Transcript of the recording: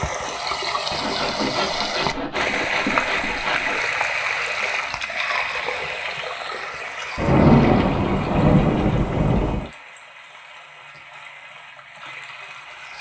(no speech)